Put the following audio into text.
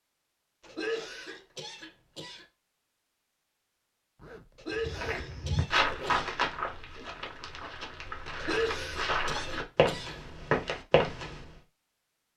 (no speech)